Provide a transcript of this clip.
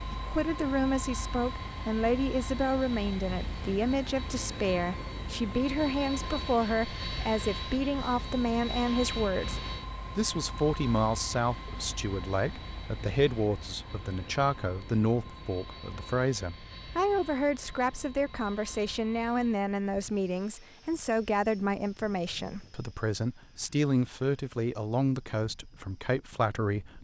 quitted the room as he spoke, and Lady Isabel remained in it, the image of despair. She beat her hands before her, as if beating off the man and his words. This was 40 miles south of Stewart Lake, at the headwaters of the Nechako, the North Fork of the Fraser. I overheard scraps of their conversation now and then in those meetings, and so gathered my information. For the present, stealing furtively along the coast from Cape Flattery